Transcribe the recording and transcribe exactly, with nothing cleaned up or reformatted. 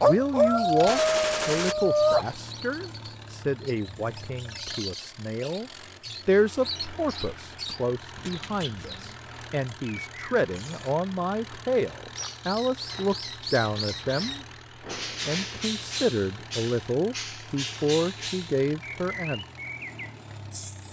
"Will you walk a little faster?" said a whiting to a snail. "There's a porpoise close behind us, and he's treading on my tail." Alice looked down at them, and considered a little before she gave her answer.